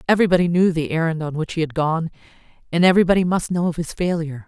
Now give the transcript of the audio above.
Everybody knew the errand on which he had gone, and everybody must know of his failure.